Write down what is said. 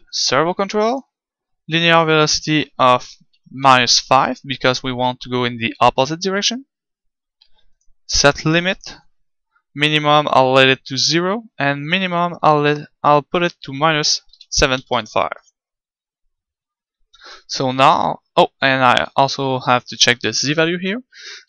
servo control. Linear velocity of -5 because we want to go in the opposite direction. Set limit. Minimum I'll let it to 0, and minimum I'll put it to -7.5. So now, and I also have to check the z value here.